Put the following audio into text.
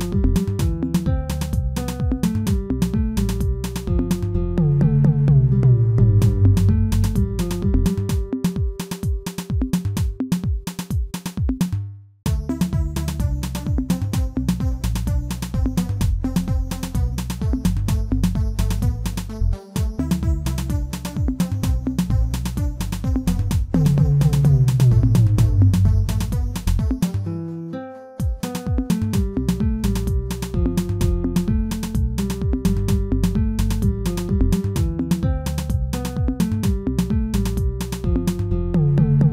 (no speech)